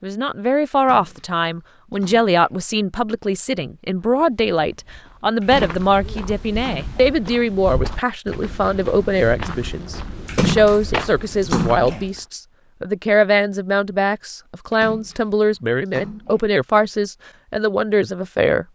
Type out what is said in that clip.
It was not very far off the time when Jelliot was seen publicly sitting, in broad daylight, on the bed of the Marquis d'Épinay. David Dirry-Moir was passionately fond of open-air exhibitions, of shows, of circuses with wild beasts, of the caravans of mountebanks, of clowns, tumblers, merry men, open-air farces, and the wonders of a fair.